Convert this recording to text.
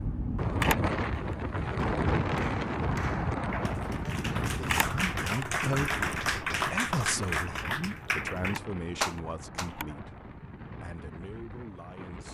The transformation was complete, and a noble lion